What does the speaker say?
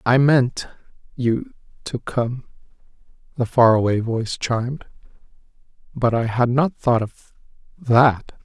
I meant you to come, the faraway voice chimed. But I had not thought of that.